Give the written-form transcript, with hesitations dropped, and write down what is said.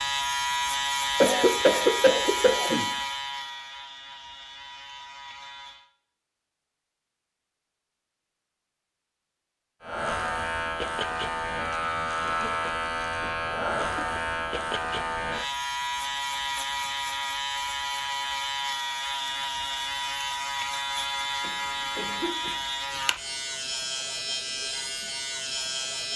(no speech)